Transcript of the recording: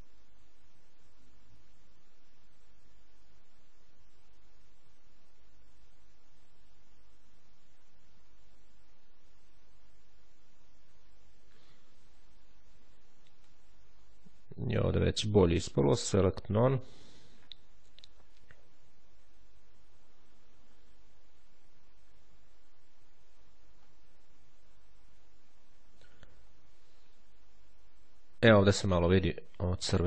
Nije ovdje već bolje ispalo, select none. Evo ovdje se malo vidi crveno.